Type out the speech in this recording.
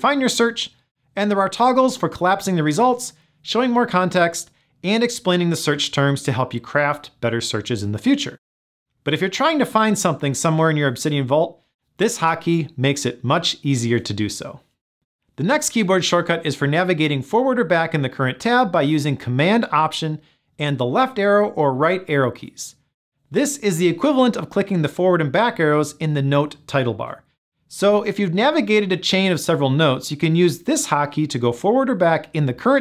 find your search, and there are toggles for collapsing the results, showing more context, and explaining the search terms to help you craft better searches in the future. But if you're trying to find something somewhere in your Obsidian Vault, this hotkey makes it much easier to do so. The next keyboard shortcut is for navigating forward or back in the current tab by using Command Option and the left arrow or right arrow keys. This is the equivalent of clicking the forward and back arrows in the note title bar. So if you've navigated a chain of several notes, you can use this hotkey to go forward or back in the current